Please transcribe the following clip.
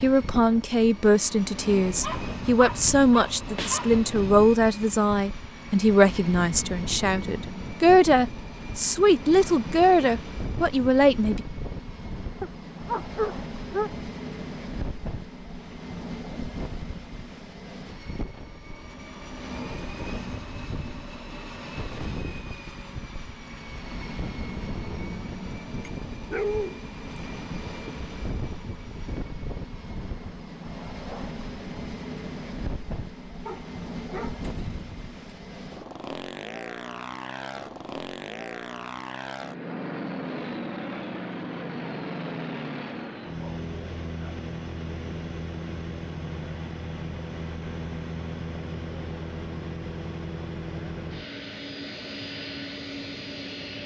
Hereupon Kay burst into tears. He wept so much that the splinter rolled out of his eye, and he recognized her and shouted, "Gerda, sweet little Gerda, what you relate may be..."